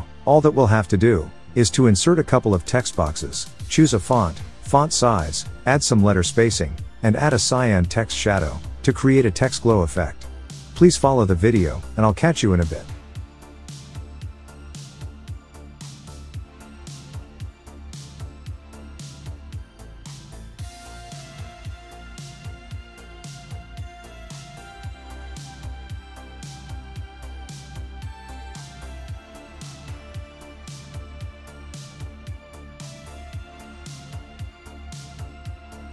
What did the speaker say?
All that we'll have to do is to insert a couple of text boxes, choose a font size, add some letter spacing, and add a cyan text shadow to create a text glow effect. Please follow the video, and I'll catch you in a bit.